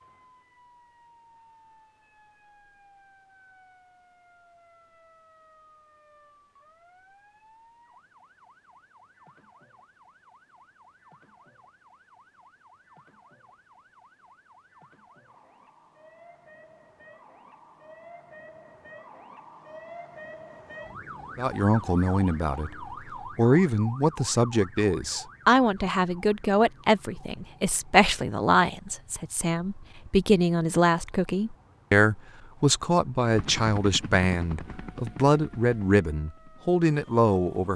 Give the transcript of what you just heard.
Without your uncle knowing about it, or even what the subject is. I want to have a good go at everything, especially the lions, said Sam, beginning on his last cookie. Bear was caught by a childish band of blood-red ribbon, holding it low over